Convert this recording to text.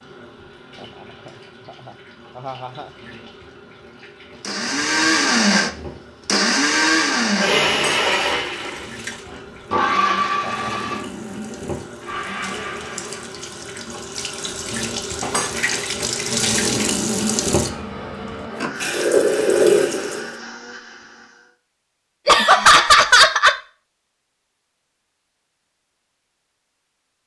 (no speech)